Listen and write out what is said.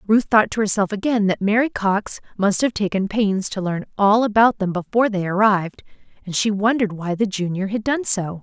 Ruth thought to herself again that Mary Cox must have taken pains to learn all about them before they arrived, and she wondered why the junior had done so.